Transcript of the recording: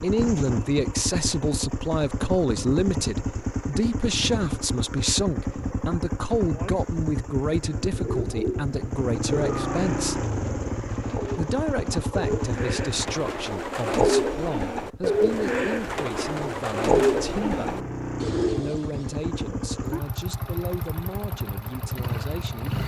In England, the accessible supply of coal is limited. Deeper shafts must be sunk, and the coal gotten with greater difficulty and at greater expense. The direct effect of this destruction of the supply has been an increase in the value of timber. No rent agents are just below the margin of utilisation